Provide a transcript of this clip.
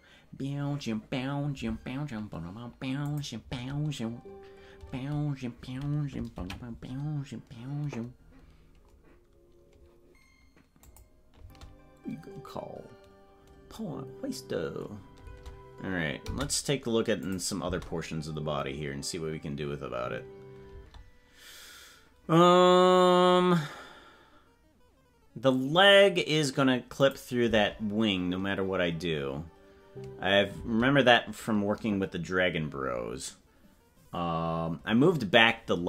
You can call Paul Huesto. Alright, let's take a look at some other portions of the body here and see what we can do about it. The leg is gonna clip through that wing no matter what I do. I remember that from working with the Dragon Bros. I moved back the